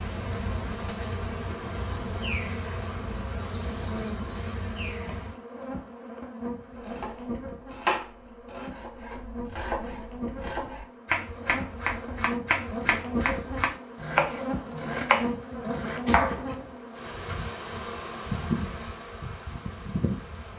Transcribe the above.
(no speech)